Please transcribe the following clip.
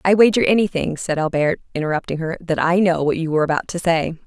"I wager anything," said Albert, interrupting her, "that I know what you were about to say."